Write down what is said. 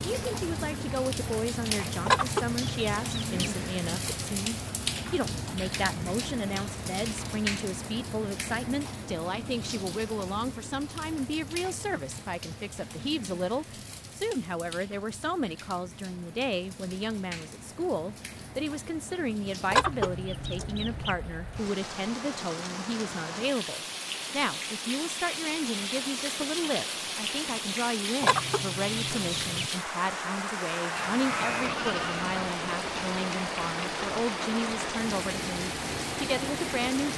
Do you think you would like to go with the boys on their jaunt this summer? She asked, innocently enough, it seemed. You don't make that motion, announced Ted, springing to his feet full of excitement. Still, I think she will wiggle along for some time and be of real service if I can fix up the heaves a little. Soon, however, there were so many calls during the day when the young man was at school that he was considering the advisability of taking in a partner who would attend to the towing when he was not available. Now, if you will start your engine and give me just a little lift, I think I can draw you in. We're ready to mission, and Tad hounded away, running every foot of the 1.5 miles to the Langdon farm, where old Jimmy was turned over to him, together with a brand new